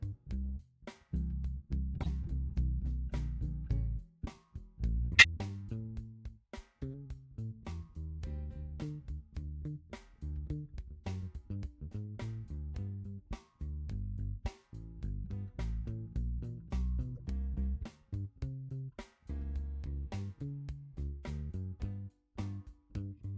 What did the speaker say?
(no speech)